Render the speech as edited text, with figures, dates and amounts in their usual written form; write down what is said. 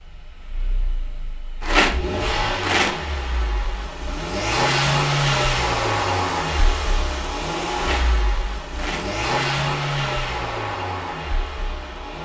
(no speech)